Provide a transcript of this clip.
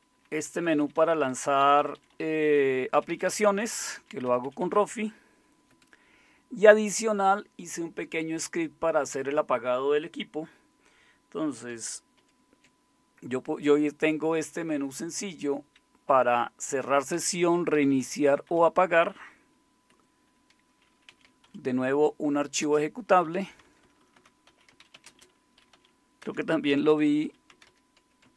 este menú para lanzar aplicaciones, que lo hago con Rofi. Y adicional hice un pequeño script para hacer el apagado del equipo. Entonces yo tengo este menú sencillo para cerrar sesión, reiniciar o apagar. De nuevo un archivo ejecutable. Creo que también lo vi